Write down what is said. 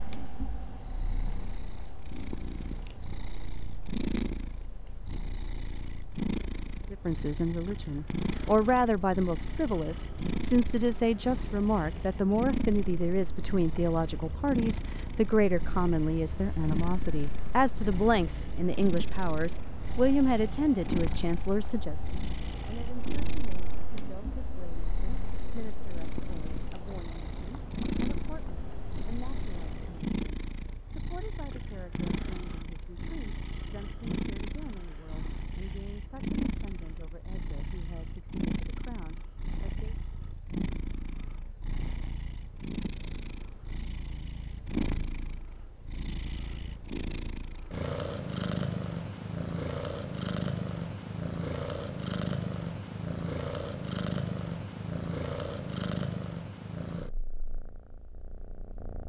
Differences in religion, or rather by the most frivolous, since it is a just remark that the more affinity there is between theological parties, the greater commonly is their animosity. As to the blanks in the English powers, William had attended to his Chancellor's suggestion, and had encouraged the Maid to fill his Grace, Minister of Trade, of War Management, and of Portland, and nationalized commission. Supported by the character of James and his retreat, Dunstan appeared again in the world, and gained such an ascendant over Edgar, who had succeeded to the crown, as they